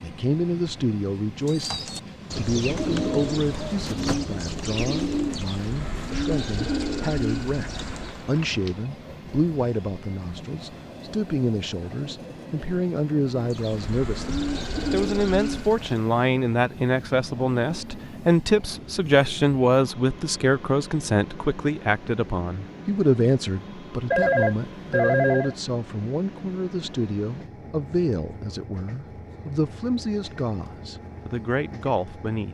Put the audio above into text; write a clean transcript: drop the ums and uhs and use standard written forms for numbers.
They came into the studio rejoicing to be welcomed over a peaceably clad, drawn, lined, shrunken, haggard wreck, unshaven, blue-white about the nostrils, stooping in the shoulders, and peering under his eyebrows nervously. There was an immense fortune lying in that inaccessible nest, and Tip's suggestion was, with the Scarecrow's consent, quickly acted upon. He would have answered, but at that moment there unrolled itself from one corner of the studio a veil, as it were, of the flimsiest gauze, with a great gulf beneath.